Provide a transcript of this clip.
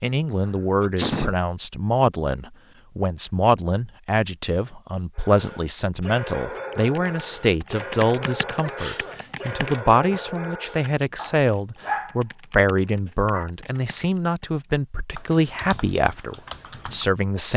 In England, the word is pronounced maudlin, whence maudlin, adjective, unpleasantly sentimental. They were in a state of dull discomfort until the bodies from which they had exhaled were buried and burned, and they seemed not to have been particularly happy afterward, serving the